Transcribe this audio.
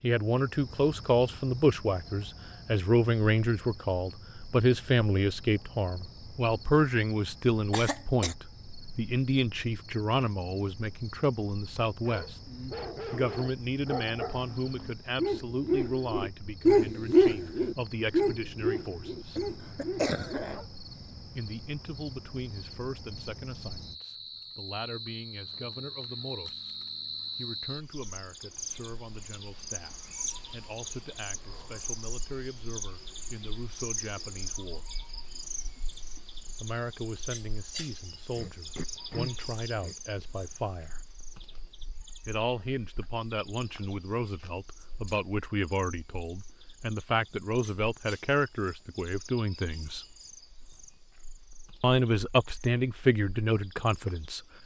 He had 1 or 2 close calls from the bushwhackers, as roving rangers were called, but his family escaped harm. While Pershing was still in West Point, the Indian chief Geronimo was making trouble in the Southwest. The government needed a man upon whom it could absolutely rely to be commander-in-chief of the expeditionary forces. In the interval between his first and second assignments, the latter being as governor of the Moros, he returned to America to serve on the general staff, and also to act as special military observer in the Russo-Japanese War. America was sending a seasoned soldier, one tried out as by fire. It all hinged upon that luncheon with Roosevelt, about which we have already told, and the fact that Roosevelt had a characteristic way of doing things. The line of his upstanding figure denoted confidence,